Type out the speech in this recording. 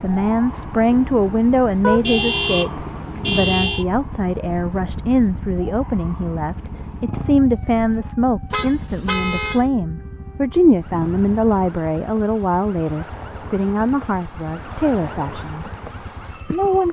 The man sprang to a window and made his escape, but as the outside air rushed in through the opening he left, it seemed to fan the smoke instantly into flame. Virginia found them in the library a little while later, sitting on the hearthrug, tailor fashion. No one